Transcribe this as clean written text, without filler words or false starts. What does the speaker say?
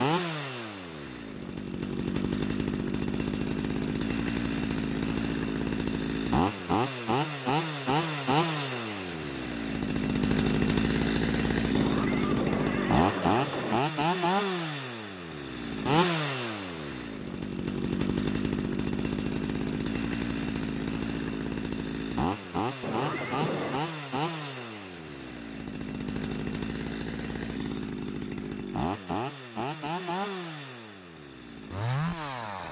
(no speech)